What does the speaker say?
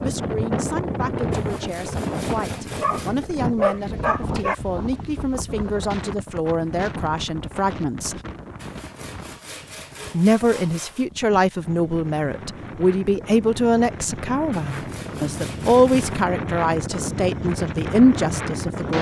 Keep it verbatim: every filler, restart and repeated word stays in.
Miss Green sank back into her chair somewhat white. One of the young men let a cup of tea fall neatly from his fingers onto the floor and there crash into fragments. Never in his future life of noble merit would he be able to annex a caravan, as that always characterised his statements of the injustice of the